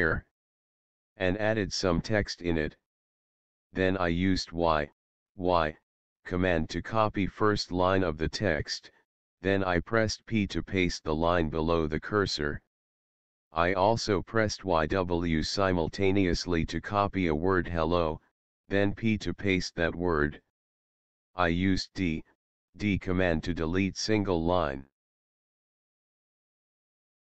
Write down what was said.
here, and added some text in it. Then I used Y command to copy first line of the text, then I pressed P to paste the line below the cursor. I also pressed YW simultaneously to copy a word hello, then P to paste that word. I used D command to delete single line.